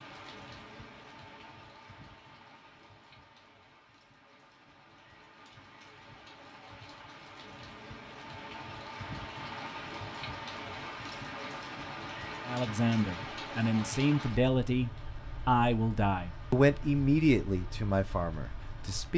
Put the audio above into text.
Alexander, an insane fidelity, I will die. I went immediately to my farmer to speak